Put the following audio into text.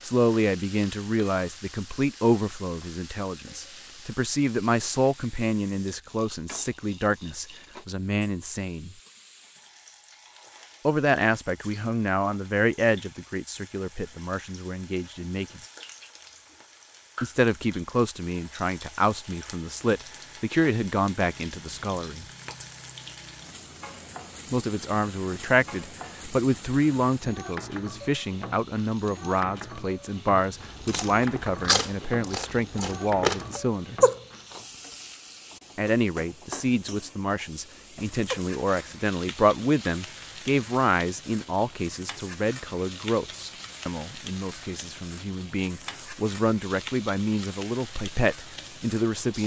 Slowly I began to realize the complete overflow of his intelligence, to perceive that my sole companion in this close and sickly darkness was a man insane. Over that aspect we hung now on the very edge of the great circular pit the Martians were engaged in making. Instead of keeping close to me and trying to oust me from the slit, the curate had gone back into the scullery. Most of its arms were retracted, but with 3 long tentacles it was fishing out a number of rods, plates, and bars which lined the covering and apparently strengthened the walls of the cylinder. At any rate, the seeds which the Martians, intentionally or accidentally, brought with them gave rise, in all cases, to red-colored growths. Animal, in most cases from the human being, was run directly by means of a little pipette into the recipient